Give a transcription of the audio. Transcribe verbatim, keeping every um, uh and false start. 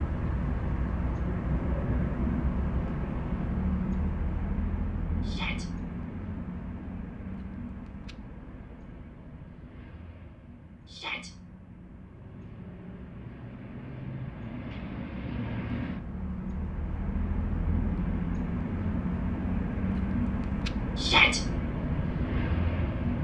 Shit. Shit. Shit.